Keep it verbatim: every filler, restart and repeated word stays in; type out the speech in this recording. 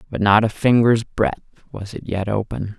but not a finger's breadth was it yet open.